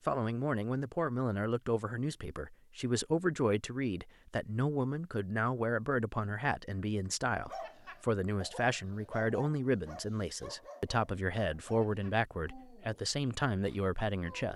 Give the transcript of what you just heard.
Following morning, when the poor milliner looked over her newspaper, she was overjoyed to read that no woman could now wear a bird upon her hat and be in style, for the newest fashion required only ribbons and laces, the top of your head forward and backward, at the same time that you are patting your chest.